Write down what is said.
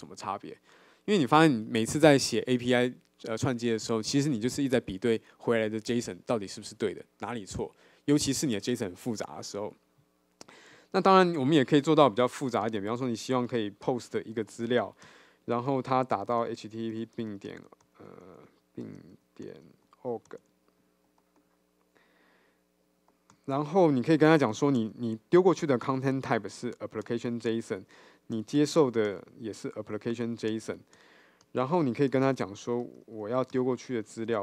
什么差别？因为你发现你每次在写 API 串接的时候，其实你就是一直在比对回来的 JSON 到底是不是对的，哪里错，尤其是你的 JSON 很复杂的时候。那当然，我们也可以做到比较复杂一点，比方说你希望可以 post 一个资料，然后它打到 http 并点 org， 然后你可以跟他讲说你丢过去的 content type 是 application JSON， 你接受的也是 application JSON， 然后你可以跟他讲说我要丢过去的资料